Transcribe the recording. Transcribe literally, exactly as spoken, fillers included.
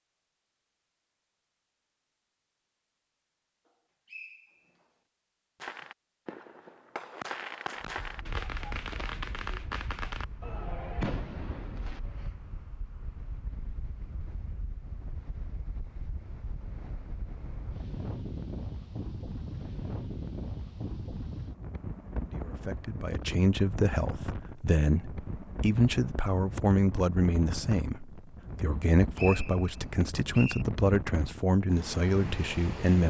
They are affected by a change of the health, then, even should the power of forming blood remain the same, the organic force by which the constituents of the blood are transformed into cellular tissue and